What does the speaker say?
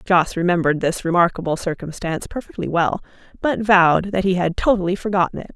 Jos remembered this remarkable circumstance perfectly well, but vowed that he had totally forgotten it.